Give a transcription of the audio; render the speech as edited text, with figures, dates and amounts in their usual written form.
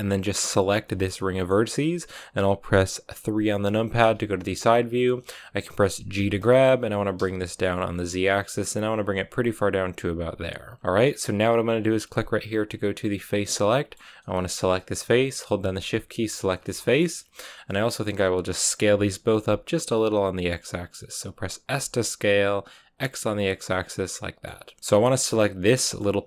and then just select this ring of vertices, and I'll press 3 on the numpad to go to the side view. I can press G to grab, and I want to bring this down on the Z-axis, and I want to bring it pretty far down to about there. Alright, so now what I'm going to do is click right here to go to the face select. I want to select this face, hold down the shift key, select this face, and I also think I will just scale these both up just a little on the X-axis. So press S to scale, X on the X-axis like that. So I want to select this little